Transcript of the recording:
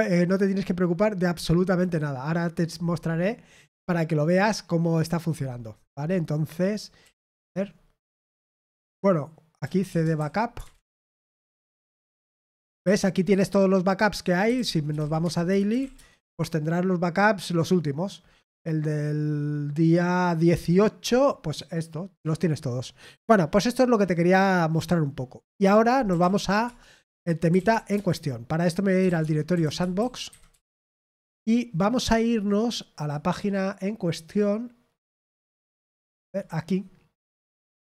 no te tienes que preocupar de absolutamente nada. Ahora te mostraré para que lo veas cómo está funcionando, ¿vale? Entonces, a ver. Bueno, aquí CD Backup. ¿Ves? Aquí tienes todos los backups que hay. Si nos vamos a Daily, pues tendrás los backups, los últimos. El del día 18, pues esto, los tienes todos. Bueno, pues esto es lo que te quería mostrar un poco. Y ahora nos vamos a el temita en cuestión. Para esto me voy a ir al directorio Sandbox y vamos a irnos a la página en cuestión. Aquí.